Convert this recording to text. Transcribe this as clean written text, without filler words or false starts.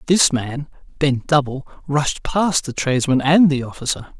This man, bent double, rushed past the tradesman and the officer.